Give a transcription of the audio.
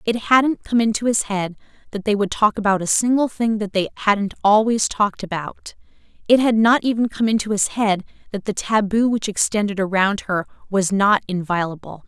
It hadn't come into his head that they would talk about a single thing that they hadn't always talked about. It had not even come into his head that the taboo which extended around her was not inviolable.